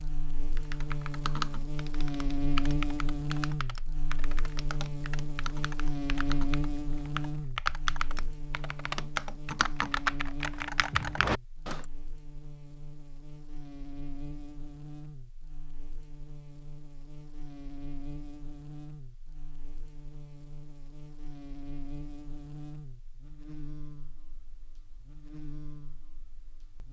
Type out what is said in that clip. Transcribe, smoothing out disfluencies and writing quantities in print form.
(no speech)